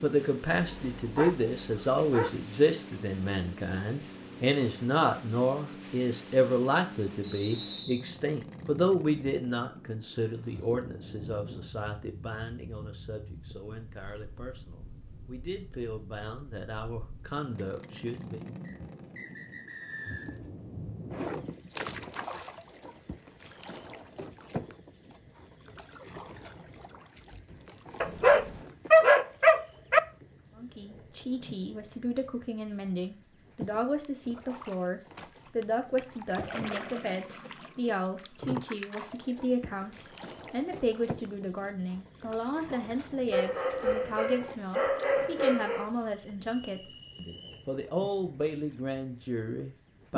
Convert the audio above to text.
But the capacity to do this has always existed in mankind, and is not, nor is ever likely to be, extinct. For though we did not consider the ordinances of society binding on a subject so entirely personal, we did feel bound that our conduct should be Chi-Chi was to do the cooking and mending, the dog was to sweep the floors, the duck was to dust and make the beds, the owl, Chee-Chee, was to keep the accounts, and the pig was to do the gardening. So long as the hens lay eggs and the cow gives milk, we can have omelets and junket. For the Old Bailey grand jury